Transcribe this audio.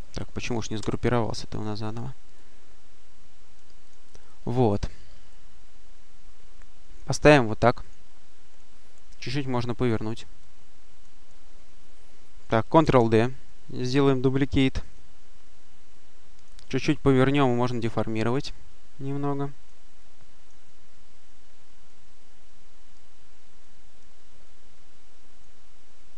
Так, почему ж не сгруппировался-то у нас заново? Вот. Поставим вот так. Чуть-чуть можно повернуть. Так, Ctrl-D. Сделаем дубликейт. Чуть-чуть повернем, и можно деформировать немного.